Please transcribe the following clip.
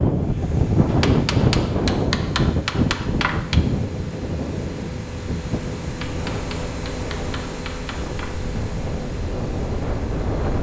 (no speech)